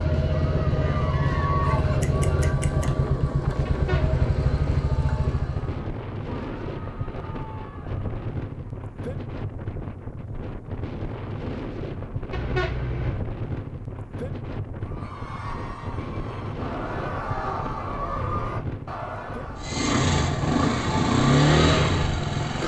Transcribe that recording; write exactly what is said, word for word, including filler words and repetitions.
(no speech)